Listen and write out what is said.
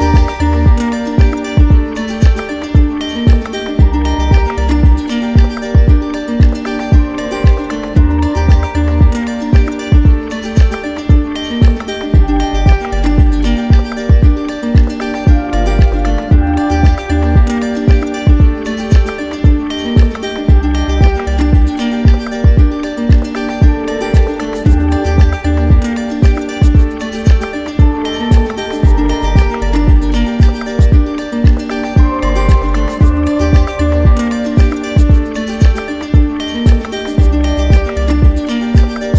(no speech)